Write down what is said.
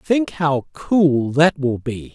Think how cool that will be.